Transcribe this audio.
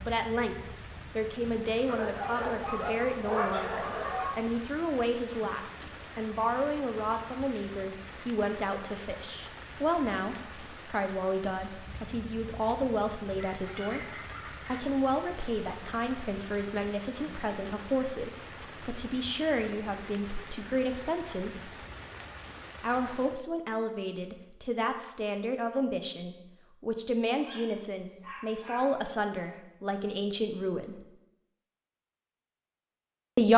But at length there came a day when the cobbler could bear it no longer, and he threw away his last, and borrowing a rod from a neighbor, he went out to fish. "Well now," cried Wali Dad, as he viewed all the wealth laid at his door, "I can well repay that kind prince for his magnificent present of horses, but to be sure you have been to great expenses." Our hopes when elevated to that standard of ambition which demands unison may fall asunder like an ancient ruin.